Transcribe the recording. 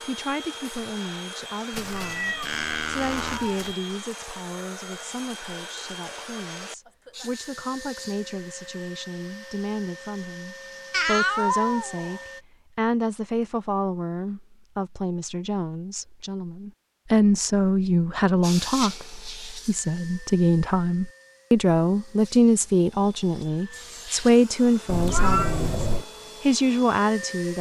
He tried to keep her image out of his mind, so that he should be able to use its powers with some approach to that coolness, which the complex nature of the situation demanded from him, both for his own sake and as the faithful follower of plain Mr. Jones, gentleman. "And so you had a long talk," he said, to gain time. Pedro, lifting his feet alternately, swayed to and fro sideways, his usual attitude